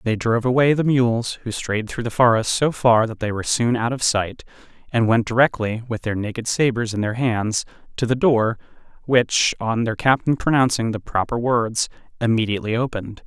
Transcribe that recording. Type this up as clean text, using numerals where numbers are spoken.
They drove away the mules, who strayed through the forest so far that they were soon out of sight, and went directly, with their naked sabers in their hands, to the door, which, on their captain pronouncing the proper words, immediately opened.